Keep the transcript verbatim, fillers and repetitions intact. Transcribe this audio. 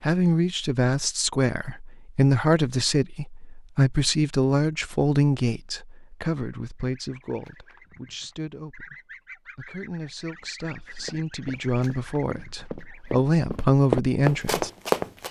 Having reached a vast square, in the heart of the city, I perceived a large folding gate, covered with plates of gold, which stood open. A curtain of silk stuff seemed to be drawn before it. A lamp hung over the entrance.